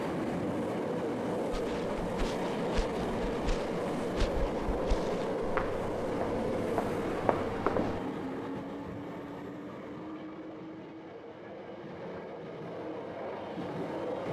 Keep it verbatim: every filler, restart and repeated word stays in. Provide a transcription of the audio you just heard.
(no speech)